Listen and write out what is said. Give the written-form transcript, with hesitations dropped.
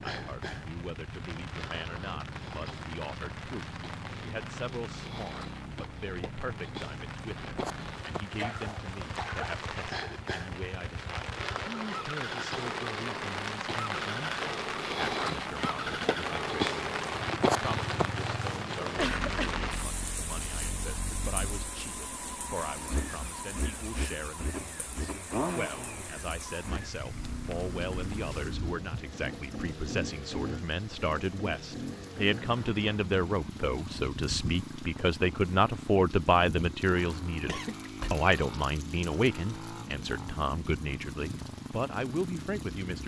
Arthur knew whether to believe the man or not, but he offered proof. He had several small, but very perfect diamonds with him, and he gave them to me to have tested in any way I desired. How do you care if the story for a week and man's came from? Asked Mr. Roberts, probably the stones are worth nearly as much as the money I invested, but I was cheated, for I was promised an equal share in the profits. Well, as I said myself, Falwell and the others, who were not exactly prepossessing sort of men, started west. They had come to the end of their rope, though, so to speak, because they could not afford to buy the materials needed. "Oh, I don't mind being awakened," answered Tom good-naturedly. "But I will be frank with you, Mr.